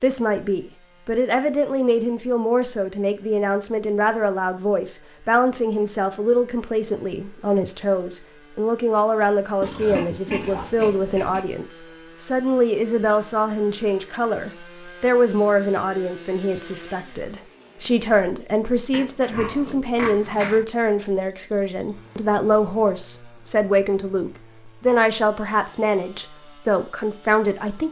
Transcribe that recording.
This might be, but it evidently made him feel more so to make the announcement in rather a loud voice, balancing himself a little complacently on his toes, and looking all around the Colosseum as if it were filled with an audience. Suddenly Isabel saw him change color. There was more of an audience than he had suspected. She turned, and perceived that her two companions had returned from their excursion. "That low horse," said Wakem to Luke. "Then I shall perhaps manage, though, confound it, I think